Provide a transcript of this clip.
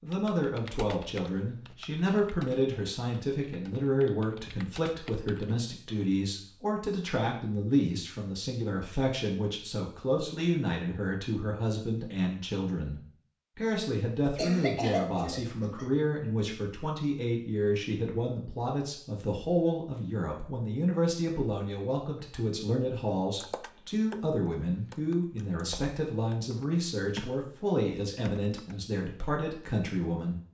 The mother of 12 children, she never permitted her scientific and literary work to conflict with her domestic duties or to detract in the least from the singular affection which so closely united her to her husband and children. Scarcely had death removed Vera Bassi from a career in which for 28 years she had won the plaudits of the whole of Europe when the University of Bologna welcomed to its learned halls 2 other women who, in their respective lines of research, were fully as eminent as their departed countrywoman.